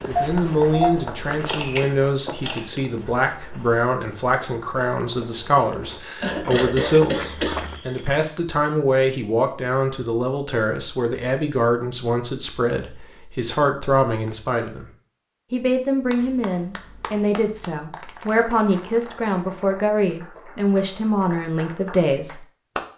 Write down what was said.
Within the mullioned transom windows he could see the black, brown, and flaxen crowns of the scholars over the sills, and to pass the time away he walked down to the level terrace where the Abbey gardens once had spread, his heart throbbing in spite of him. He bade them bring him in, and they did so, whereupon he kissed ground before Gharib, and wished him honour and length of days.